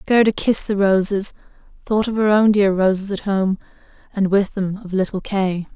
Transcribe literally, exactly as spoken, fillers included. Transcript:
Gerda kissed the roses, thought of her own dear roses at home, and with them of little Kay.